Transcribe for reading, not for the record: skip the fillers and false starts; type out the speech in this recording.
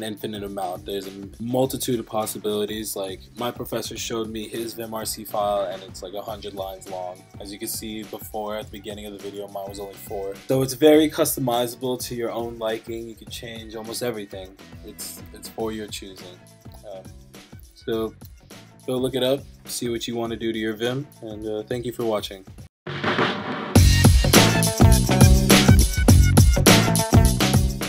infinite amount. There's a multitude of possibilities. Like, my professor showed me his vimRC file, and it's like 100 lines long. As you can see before at the beginning of the video, mine was only 4. So it's very customizable to your own liking. You can change almost everything. It's for your choosing. So go look it up, see what you want to do to your Vim, and thank you for watching.